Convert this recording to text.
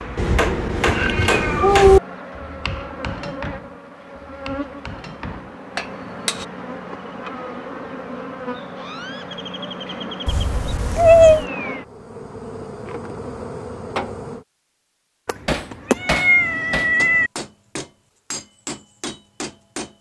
(no speech)